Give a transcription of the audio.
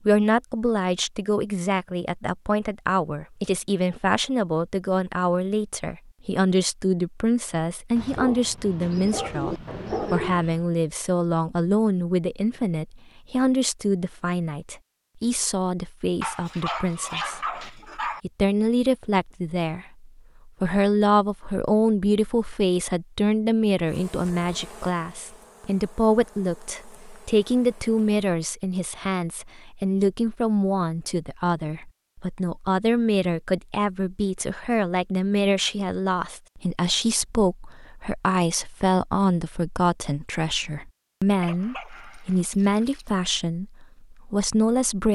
We are not obliged to go exactly at the appointed hour. It is even fashionable to go an hour later. He understood the princess, and he understood the minstrel. For having lived so long alone with the infinite, he understood the finite. He saw the face of the princess, eternally reflected there. For her love of her own beautiful face had turned the mirror into a magic glass. And the poet looked, taking the two mirrors in his hands and looking from one to the other. But no other mirror could ever be to her like the mirror she had lost. And as she spoke, her eyes fell on the forgotten treasure. Man, in his manly fashion, was no less brave